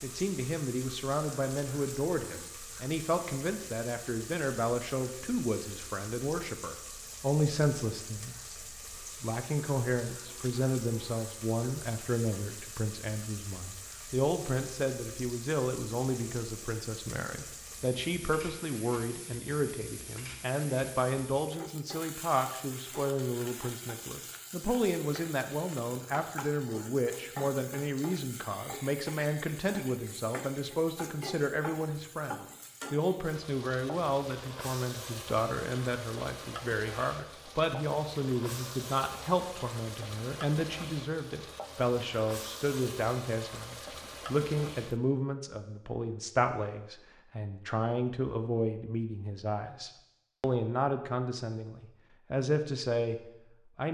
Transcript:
It seemed to him that he was surrounded by men who adored him, and he felt convinced that, after his dinner, Balashov too was his friend and worshipper. Only senseless things, lacking coherence, presented themselves one after another to Prince Andrew's mind. The old prince said that if he was ill, it was only because of Princess Mary, that she purposely worried and irritated him, and that by indulgence in silly talk she was spoiling the little Prince Nicholas. Napoleon was in that well-known after-dinner mood which, more than any reasoned cause, makes a man contented with himself and disposed to consider everyone his friend. The old prince knew very well that he tormented his daughter and that her life was very hard. But he also knew that he could not help tormenting her and that she deserved it. Balashov stood with downcast eyes, looking at the movements of Napoleon's stout legs and trying to avoid meeting his eyes. Napoleon nodded condescendingly, as if to say,